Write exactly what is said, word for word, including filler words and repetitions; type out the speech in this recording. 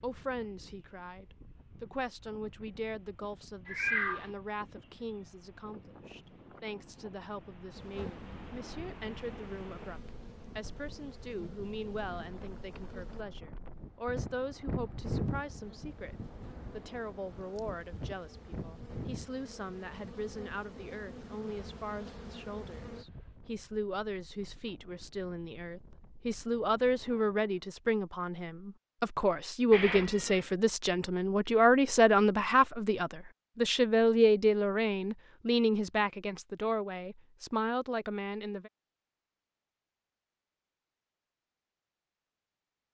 "O friends," he cried, "the quest on which we dared the gulfs of the sea and the wrath of kings is accomplished, thanks to the help of this maiden." Monsieur entered the room abruptly, as persons do who mean well and think they confer pleasure, or as those who hope to surprise some secret, the terrible reward of jealous people. He slew some that had risen out of the earth only as far as his shoulders. He slew others whose feet were still in the earth. He slew others who were ready to spring upon him. Of course, you will begin to say for this gentleman what you already said on the behalf of the other. The Chevalier de Lorraine, leaning his back against the doorway, smiled like a man in the